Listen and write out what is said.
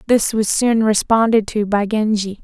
This was soon responded to by Genji.